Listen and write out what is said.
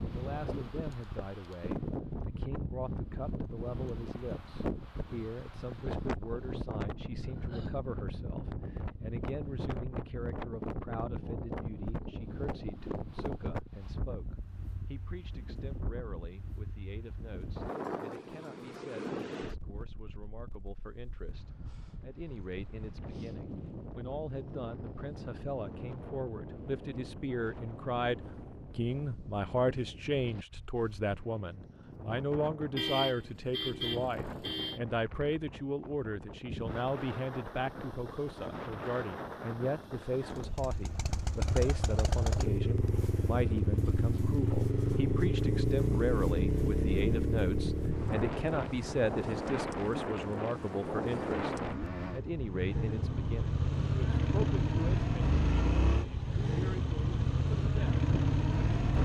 When the last of them had died away, the king brought the cup to the level of his lips. Here, at some whispered word or sign, she seemed to recover herself, and again resuming the character of the proud, offended beauty, she curtsied to Umsuka and spoke. He preached extemporarily, with the aid of notes, and it cannot be said that his discourse was remarkable for interest, at any rate in its beginning. When all had done, the Prince Hafela came forward, lifted his spear, and cried, "King, my heart has changed towards that woman. I no longer desire to take her to wife, and I pray that you will order that she shall now be handed back to Hokosa, her guardian." And yet the face was haughty, the face that upon occasion might even become cruel. He preached extemporarily, with the aid of notes, and it cannot be said that his discourse was remarkable for interest, at any rate in its beginning.